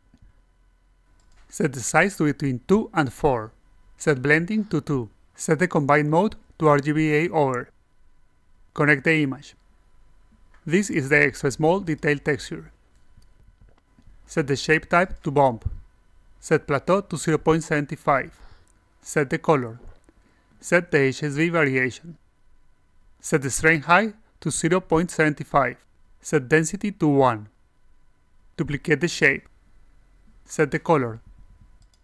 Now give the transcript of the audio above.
Set the size to between 2 and 4. Set blending to 2. Set the combine mode to RGBA over. Connect the image. This is the extra small detail texture. Set the shape type to bump. Set plateau to 0.75. Set the color. Set the HSV variation. Set the strength height to 0.75. Set density to 1. Duplicate the shape. Set the color.